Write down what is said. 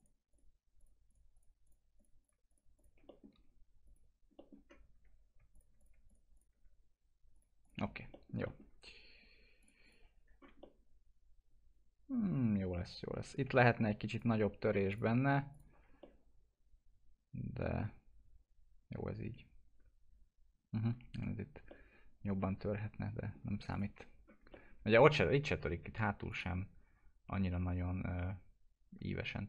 Oké, jó. Jó lesz, jó lesz. Itt lehetne egy kicsit nagyobb törés benne, de jó ez így. Ez itt jobban törhetne, de nem számít. Ugye itt se törik, itt hátul sem annyira nagyon ívesen